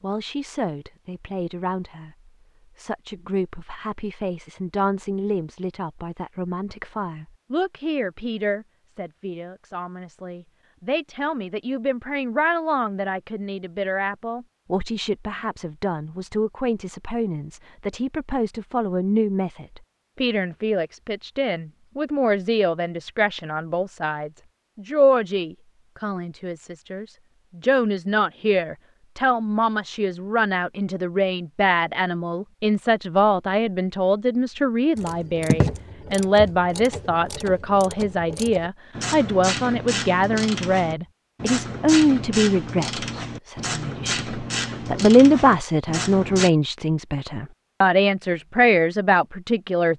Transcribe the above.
While she sewed, they played around her, such a group of happy faces and dancing limbs lit up by that romantic fire. "Look here, Peter," said Felix ominously. "They tell me that you've been praying right along that I couldn't eat a bitter apple." What he should perhaps have done was to acquaint his opponents that he proposed to follow a new method. Peter and Felix pitched in, with more zeal than discretion on both sides. "Georgie," calling to his sisters, "Joan is not here. Tell Mamma she has run out into the rain, bad animal." In such vault, I had been told, did Mr. Reed lie buried, and led by this thought to recall his idea, I dwelt on it with gathering dread. "It is only to be regretted," said her ladyship, "that Belinda Bassett has not arranged things better." "God answers prayers about particular